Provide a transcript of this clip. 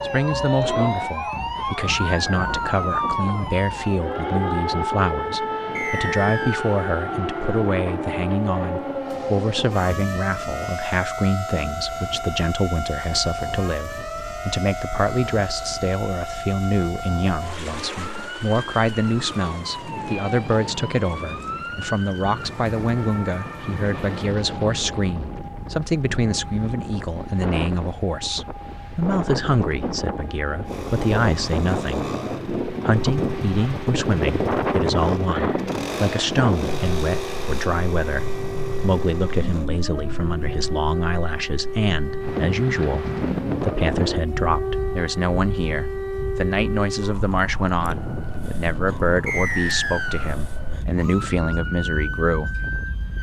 Spring is the most wonderful, because she has not to cover a clean, bare field with new leaves and flowers, but to drive before her and to put away the hanging-on, over-surviving raffle of half-green things which the gentle winter has suffered to live, and to make the partly dressed stale earth feel new and young once more. More cried the new smells, the other birds took it over, and from the rocks by the Waingunga he heard Bagheera's hoarse scream, something between the scream of an eagle and the neighing of a horse. "The mouth is hungry," said Bagheera, "but the eyes say nothing. Hunting, eating, or swimming, it is all one, like a stone in wet or dry weather." Mowgli looked at him lazily from under his long eyelashes, and, as usual, the panther's head dropped. "There is no one here." The night noises of the marsh went on, but never a bird or beast spoke to him, and the new feeling of misery grew.